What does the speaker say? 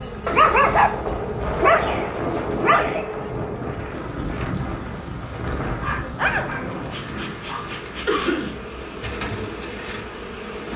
(no speech)